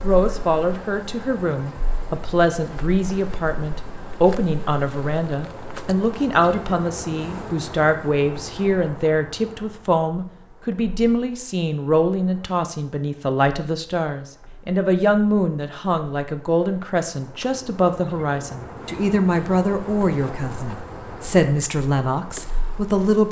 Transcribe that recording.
Rose followed her to her room, a pleasant, breezy apartment, opening on a veranda, and looking out upon the sea, whose dark waves, here and there tipped with foam, could be dimly seen rolling and tossing beneath the light of the stars, and of a young moon that hung like a golden crescent just above the horizon. "To either my brother or your cousin," said Mr. Lennox, with a little